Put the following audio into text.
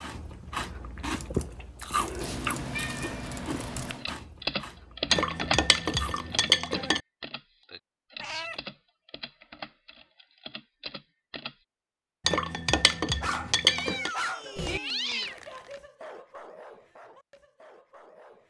(no speech)